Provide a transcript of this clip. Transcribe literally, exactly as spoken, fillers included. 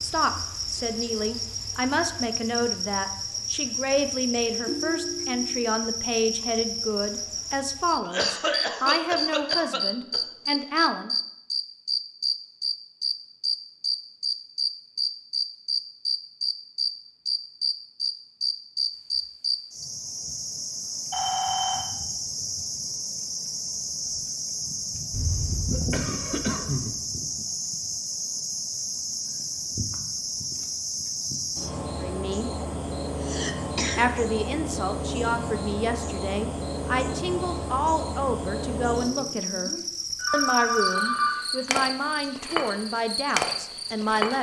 "Stop," said Neely. "I must make a note of that." She gravely made her first entry on the page headed "Good," as follows: "I have no husband, and Alan..." After the insult she offered me yesterday, I tingled all over to go and look at her in my room with my mind torn by doubts and my letter.